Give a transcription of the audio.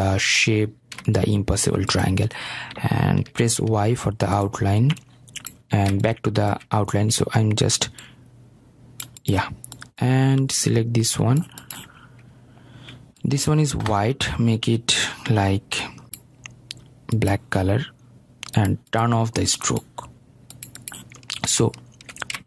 shape the impossible triangle, and press Y for the outline and back to the outline. So I'm just and select this one. This one is white, make it like black color and turn off the stroke. So